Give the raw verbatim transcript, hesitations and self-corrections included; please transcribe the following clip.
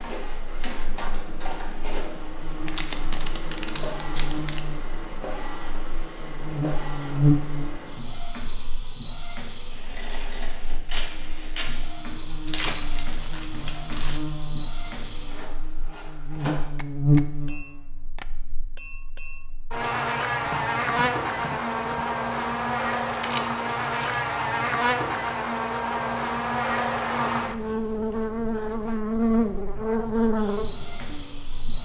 (no speech)